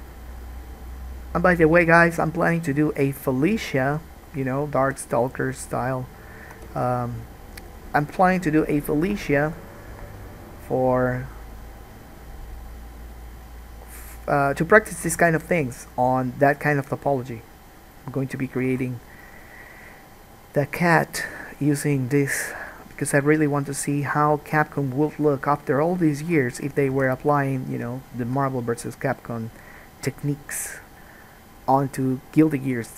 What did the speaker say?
And by the way, guys, I'm planning to do a Felicia, you know, Darkstalker style. I'm planning to do a Felicia for to practice this kind of things on that kind of topology. I'm going to be creating the cat using this because I really want to see how Capcom would look after all these years if they were applying, you know, the Marvel vs. Capcom techniques onto Guilty Gear